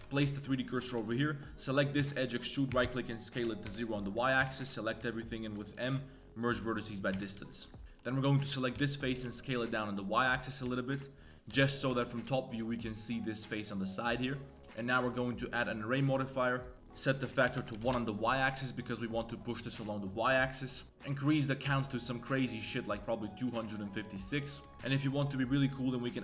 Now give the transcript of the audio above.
place the 3D cursor over here, select this edge, extrude, right click and scale it to 0 on the y-axis, select everything and with M, merge vertices by distance. Then we're going to select this face and scale it down on the y-axis a little bit, just so that from top view we can see this face on the side here. And now we're going to add an array modifier, set the factor to 1 on the y-axis because we want to push this along the y-axis, increase the count to some crazy shit like probably 256. And if you want to be really cool, then we can